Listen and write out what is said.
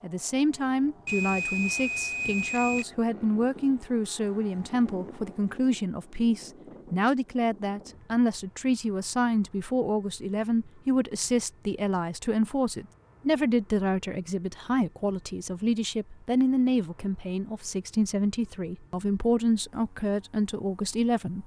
At the same time, July 26, King Charles, who had been working through Sir William Temple for the conclusion of peace, now declared that, unless the treaty was signed before August 11, he would assist the Allies to enforce it. Never did de Ruyter exhibit higher qualities of leadership than in the naval campaign of 1673. Of importance occurred until August 11.